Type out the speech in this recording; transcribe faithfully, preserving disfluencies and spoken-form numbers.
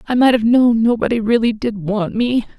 I might have known nobody really did want me.